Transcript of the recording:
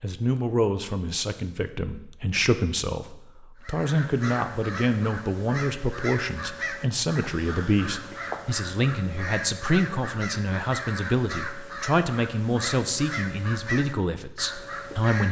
As Numa rose from his second victim and shook himself, Tarzan could not but again note the wondrous proportions and symmetry of the beast. Mrs. Lincoln, who had supreme confidence in her husband's ability, tried to make him more self-seeking in his political efforts. Time when